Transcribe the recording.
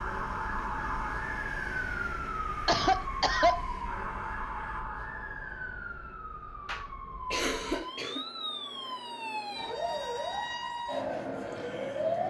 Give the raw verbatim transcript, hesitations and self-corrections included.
(no speech)